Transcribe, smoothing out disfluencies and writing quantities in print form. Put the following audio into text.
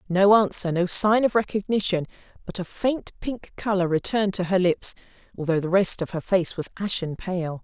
No answer, no sign of recognition, but a faint pink colour returned to her lips, although the rest of her face was ashen pale.